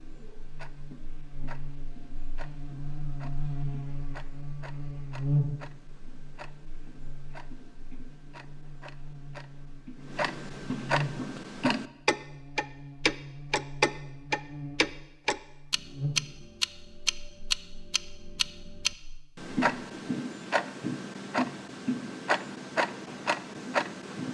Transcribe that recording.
(no speech)